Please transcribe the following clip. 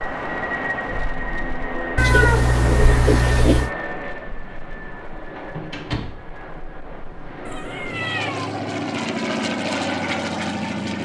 (no speech)